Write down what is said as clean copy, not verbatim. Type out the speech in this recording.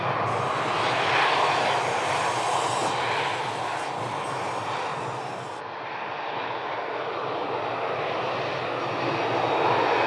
(no speech)